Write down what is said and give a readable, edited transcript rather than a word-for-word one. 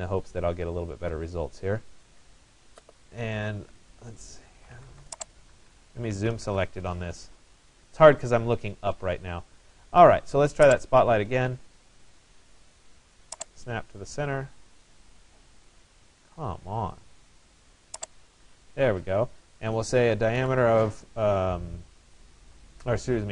in hopes that I'll get a little bit better results here. And let's see. Let me zoom selected on this. It's hard because I'm looking up right now. All right, so let's try that spotlight again. Snap to the center. Come on. There we go. And we'll say a diameter of,